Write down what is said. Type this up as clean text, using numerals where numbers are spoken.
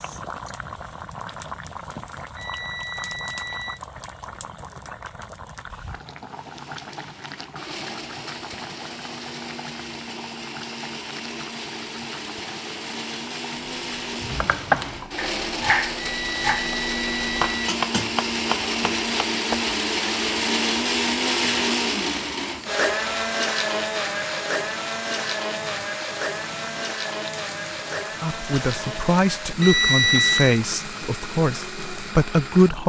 With a surprised look on his face, of course, but a good heart.